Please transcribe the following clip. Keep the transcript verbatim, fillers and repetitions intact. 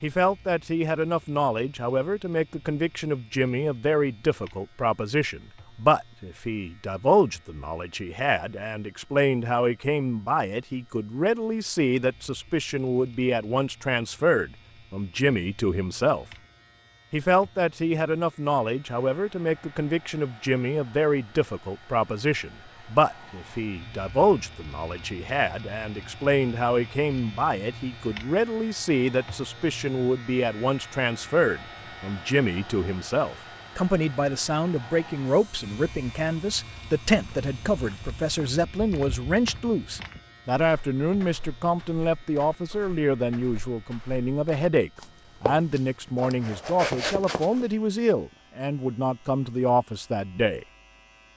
He felt that he had enough knowledge, however, to make the conviction of Jimmy a very difficult proposition. But if he divulged the knowledge he had, and explained how he came by it, he could readily see that suspicion would be at once transferred from Jimmy to himself. He felt that he had enough knowledge, however, to make the conviction of Jimmy a very difficult proposition. But if he divulged the knowledge he had, and explained how he came by it, he could readily see that suspicion would be at once transferred from Jimmy to himself. Accompanied by the sound of breaking ropes and ripping canvas, the tent that had covered Professor Zepplin was wrenched loose. That afternoon Mister Compton left the office earlier than usual, complaining of a headache, and the next morning his daughter telephoned that he was ill and would not come to the office that day.